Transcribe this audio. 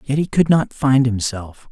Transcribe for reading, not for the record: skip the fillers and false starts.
Yet he could not find himself.